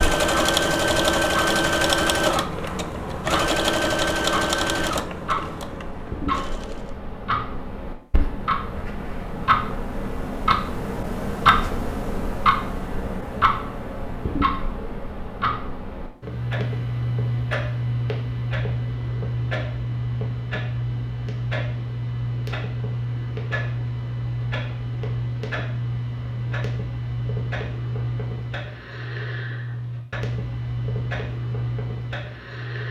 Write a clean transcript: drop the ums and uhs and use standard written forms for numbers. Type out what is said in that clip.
(no speech)